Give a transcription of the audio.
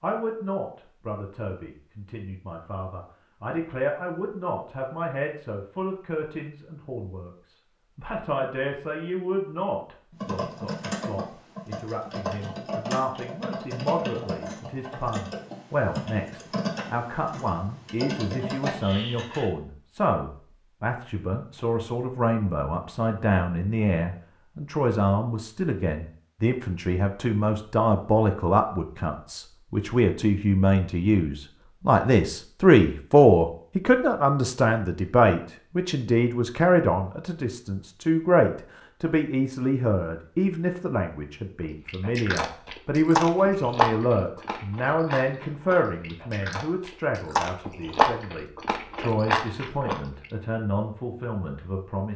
"I would not, brother Toby," continued my father. "I declare I would not have my head so full of curtains and hornworks." "That I dare say you would not," quoth Dr. Slop, interrupting him and laughing most immoderately at his pun. "Well, next, our cut one is as if you were sowing your corn. So Bathsheba saw a sort of rainbow upside down in the air, and Troy's arm was still again. The infantry have two most diabolical upward cuts, which we are too humane to use. Like this, 3, 4. He could not understand the debate, which indeed was carried on at a distance too great to be easily heard, even if the language had been familiar. But he was always on the alert, now and then conferring with men who had straggled out of the assembly. Troy's disappointment at her non-fulfilment of a promise